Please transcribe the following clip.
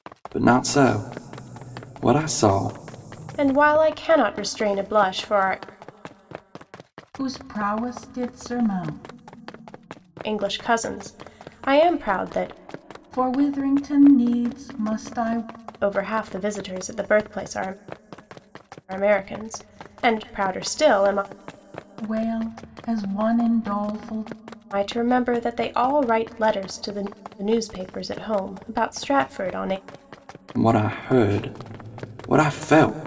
But not so. What I saw. And while I cannot restrain a blush for our whose prowess did surmount English cousins, I am proud that for Witherington needs must I. Over half the visitors at the birthplace are Americans, and prouder still am I. Wail as one in doleful. I to remember that they all write letters to the newspapers at home about Stratford on it. What I heard, what I felt.